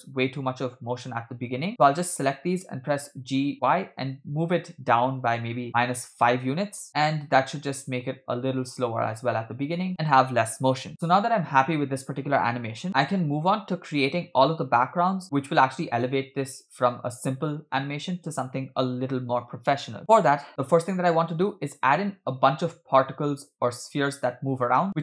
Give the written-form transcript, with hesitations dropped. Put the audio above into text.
way too much of motion at the beginning. So I'll just select these and press GY and move it down by maybe -5 units. And that should just make it a little slower as well at the beginning and have less motion. So now that I'm happy with this particular animation, I can move on to creating all of the backgrounds, which will actually elevate this from a simple animation to something a little more professional. For that, the first thing that I want to do is add in a bunch of particles or spheres that move around, which